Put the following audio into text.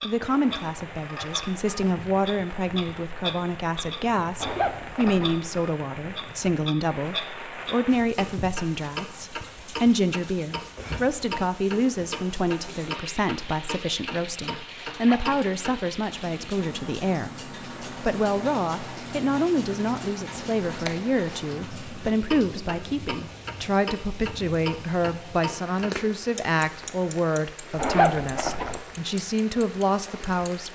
The common class of beverages, consisting of water impregnated with carbonic acid gas, we may name soda water, single and double, ordinary effervescing draughts, and ginger beer. Roasted coffee loses from 20 to 30% by sufficient roasting, and the powder suffers much by exposure to the air. But while raw, it not only does not lose its flavor for a year or two, but improves by keeping. Tried to propitiate her by some unobtrusive act or word of tenderness, and she seemed to have lost the power of